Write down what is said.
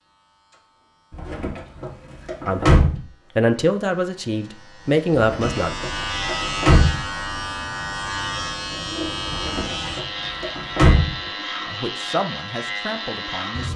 And until that was achieved, making love must not be. Which someone has trampled upon this